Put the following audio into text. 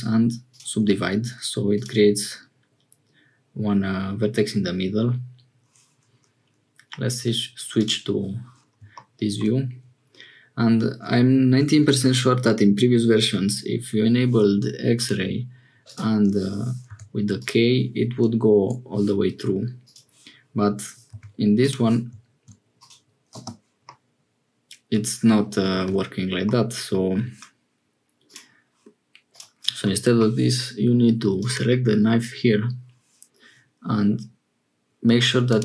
and subdivide, so it creates one vertex in the middle. Let's switch to this view, and I'm 19% sure that in previous versions, if you enabled X-ray and with the K, it would go all the way through, but in this one it's not working like that. So instead of this, you need to select the knife here and make sure that